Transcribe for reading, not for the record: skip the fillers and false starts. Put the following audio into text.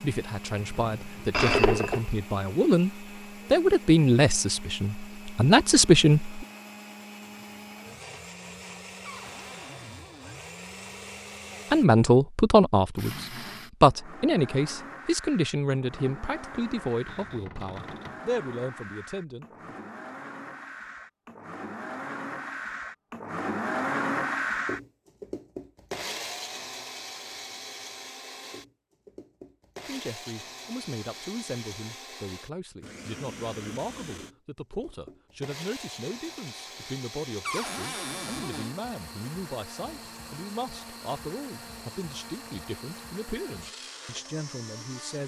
If it had transpired that Jeffrey was accompanied by a woman, there would have been less suspicion. And that suspicion and mantle put on afterwards. But, in any case, his condition rendered him practically devoid of willpower. There we learn from the attendant. Jeffrey and was made up to resemble him very closely. Is it not rather remarkable that the porter should have noticed no difference between the body of Jeffrey and the living man whom he knew by sight, and who must, after all, have been distinctly different in appearance? This gentleman who said